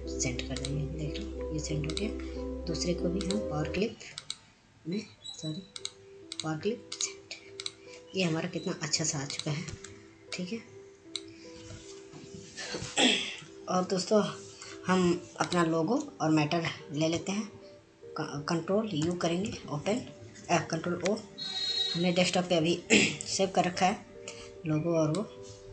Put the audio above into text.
Send कर देंगे। देख लो ये सेंड हो गया। दूसरे को भी हम पावर क्लिप सेंड, ये हमारा कितना अच्छा सा आ चुका है। ठीक है, और दोस्तों हम अपना लोगो और मैटर ले लेते हैं। कंट्रोल यू करेंगे, ओपन कंट्रोल ओ। हमने डेस्कटॉप पे अभी सेव कर रखा है लोगो और वो